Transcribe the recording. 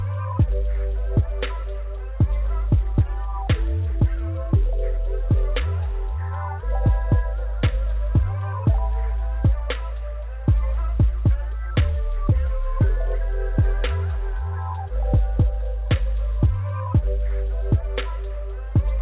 (no speech)